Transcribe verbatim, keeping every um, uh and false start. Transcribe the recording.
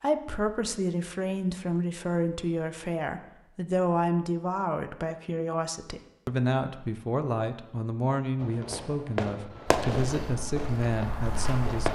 I purposely refrained from referring to your affair, though I am devoured by curiosity. Driven out before light on the morning we have spoken of, to visit a sick man at some distance.